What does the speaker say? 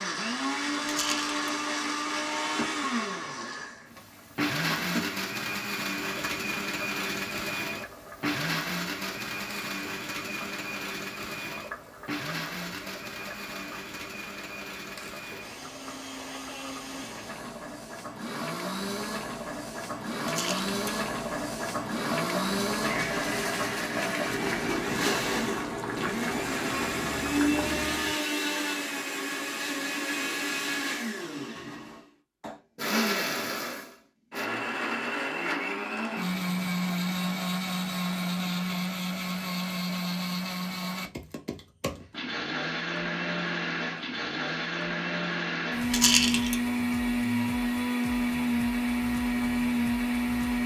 (no speech)